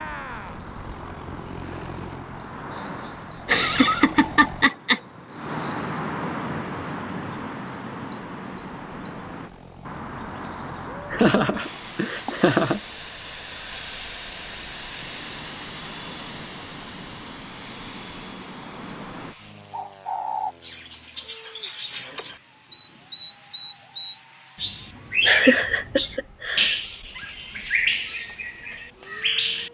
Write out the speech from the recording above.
(no speech)